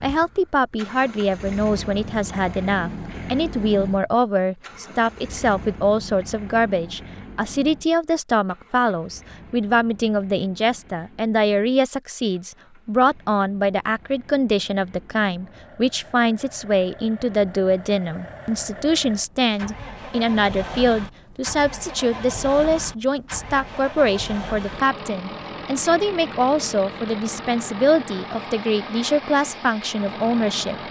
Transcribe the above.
A healthy puppy hardly ever knows when it has had enough, and it will, moreover, stuff itself with all sorts of garbage. Acidity of the stomach follows, with vomiting of the ingesta, and diarrhea succeeds, brought on by the acrid condition of the chyme, which finds its way into the duodenum. Institutions tend, in another field, to substitute the soulless joint stock corporation for the captain, and so they make also for the dispensability of the great leisure class function of ownership.